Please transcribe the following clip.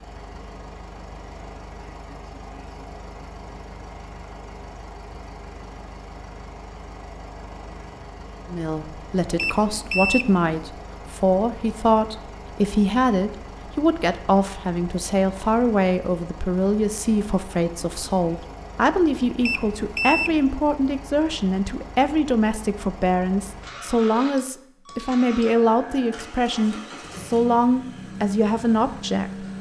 Mill, let it cost what it might, for, he thought, if he had it, he would get off having to sail far away over the perilous sea for freights of salt. I believe you equal to every important exertion and to every domestic forbearance, so long as, if I may be allowed the expression, so long as you have an object.